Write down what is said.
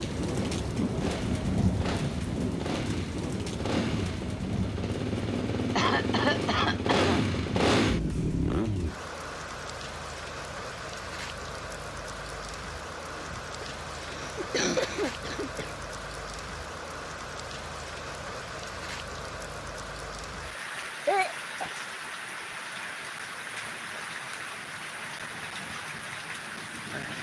(no speech)